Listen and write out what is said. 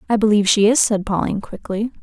I believe she is, said Pauline quickly.